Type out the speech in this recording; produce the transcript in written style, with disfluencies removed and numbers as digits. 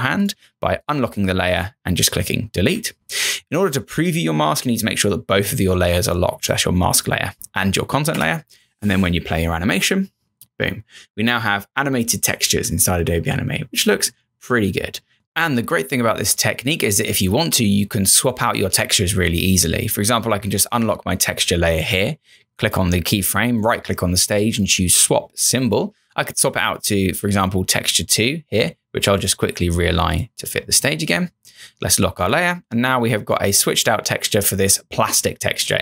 hand by unlocking the layer and just clicking delete. In order to preview your mask, you need to make sure that both of your layers are locked. That's your mask layer and your content layer. And then when you play your animation, boom, we now have animated textures inside Adobe Animate, which looks pretty good. And the great thing about this technique is that if you want to, you can swap out your textures really easily. For example, I can just unlock my texture layer here, click on the keyframe, right click on the stage and choose swap symbol. I could swap it out to, for example, texture 2 here, which I'll just quickly realign to fit the stage again. Let's lock our layer. And now we have got a switched out texture for this plastic texture